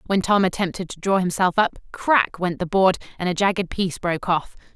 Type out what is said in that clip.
When Tom attempted to draw himself up, crack went the board and a jagged piece broke off.